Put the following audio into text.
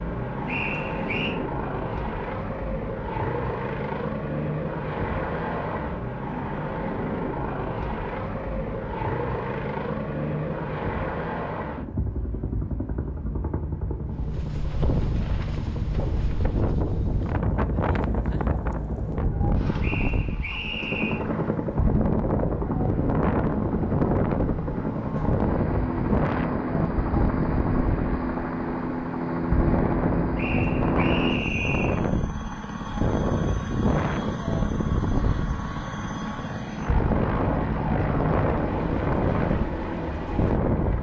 (no speech)